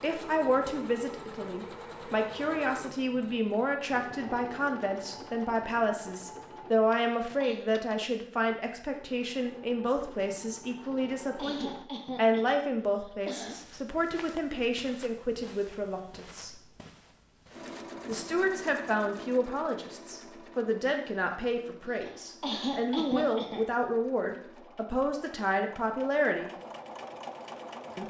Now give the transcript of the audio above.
If I were to visit Italy, my curiosity would be more attracted by convents than by palaces, though I am afraid that I should find expectation in both places equally disappointed, and life in both places supported with impatience and quitted with reluctance. The Stuarts have found few apologists, for the dead cannot pay for praise, and who will, without reward, oppose the tide of popularity?